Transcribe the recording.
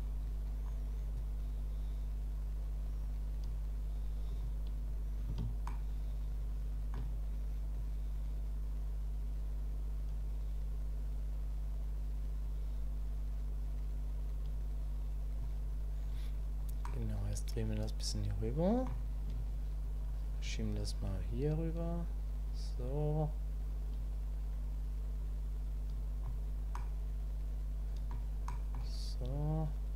Genau, jetzt drehen wir das ein bisschen hier rüber. Schieben das mal hier rüber. So. So.